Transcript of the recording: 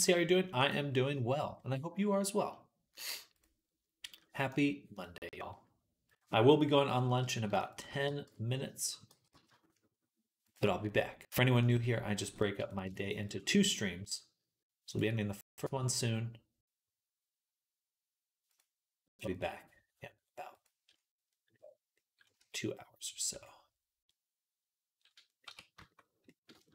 See how you're doing? I am doing well, and I hope you are as well. Happy Monday, y'all. I will be going on lunch in about 10 minutes, but I'll be back. For anyone new here, I just break up my day into 2 streams. So we'll be ending the first one soon. I'll be back in about 2 hours or so.